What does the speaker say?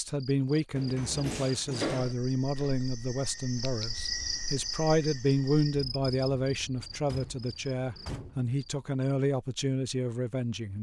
had been weakened in some places by the remodelling of the western boroughs. His pride had been wounded by the elevation of Trevor to the chair, and he took an early opportunity of revenging himself.